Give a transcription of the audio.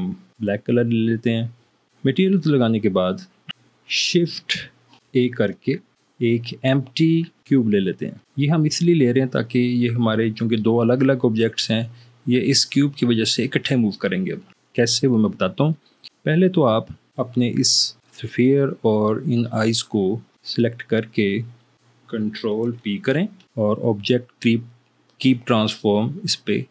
Black colour ले लेते हैं। मटेरियल्स लगाने के बाद शिफ्ट ए करके एक एम्प्टी क्यूब ले लेते हैं। ये हम इसलिए ले रहे हैं ताकि ये हमारे चूँकि दो अलग अलग ऑब्जेक्ट्स हैं, ये इस क्यूब की वजह से इकट्ठे मूव करेंगे। कैसे वो मैं बताता हूँ। पहले तो आप अपने इस स्फीयर और इन आइज़ को सिलेक्ट करके कंट्रोल P करें और ऑब्जेक्ट कीप ट्रांसफॉर्म इस पर